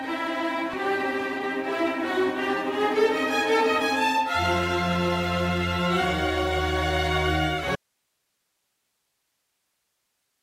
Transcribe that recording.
(no speech)